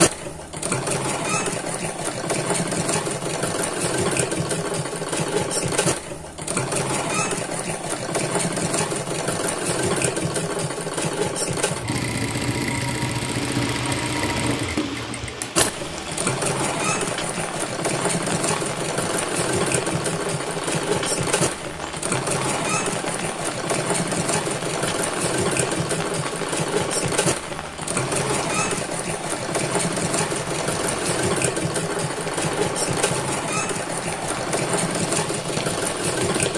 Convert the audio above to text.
(no speech)